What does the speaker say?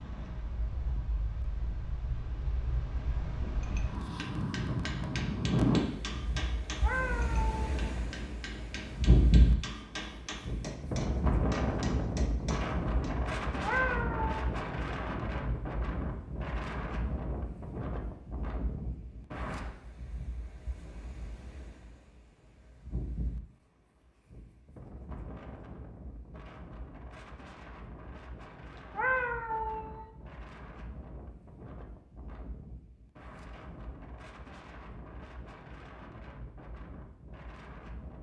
(no speech)